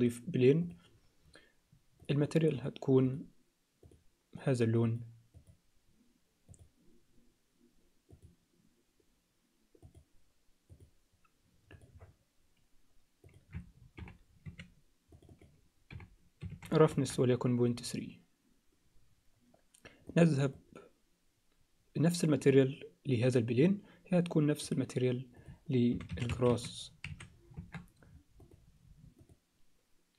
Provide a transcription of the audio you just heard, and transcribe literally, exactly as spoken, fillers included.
نضيف بلين. الماتيريال هتكون هذا اللون، رفنس وليكن بوينت ثري. نذهب نفس الماتيريال لهذا البلين، هي هتكون نفس الماتيريال للجراس.